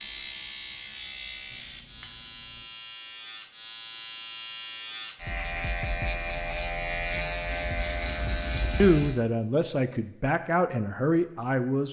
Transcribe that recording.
Knew that unless I could back out in a hurry, I was